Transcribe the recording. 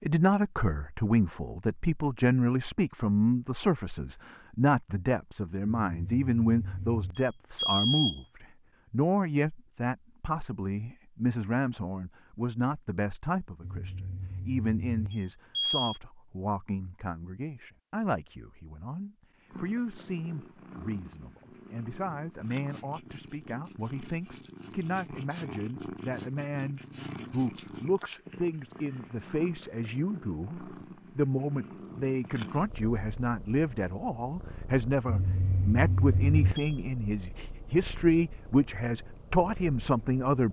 It did not occur to Wingfold that people generally speak from the surfaces, not the depths of their minds, even when those depths are moved; nor yet that possibly Mrs. Ramshorn was not the best type of a Christian, even in his soft walking congregation. "I like you," he went on, "for you seem reasonable. And besides, a man ought to speak out what he thinks. I cannot imagine that a man who looks things in the face as you do, the moment they confront you, has not lived at all, has never met with anything in his history which has taught him something other